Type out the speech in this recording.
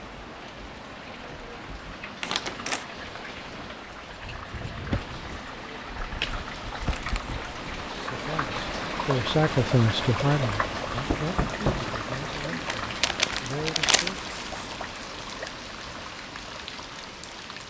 Their sacrifice to harmony. That's beautiful. Thank you. Very descriptive.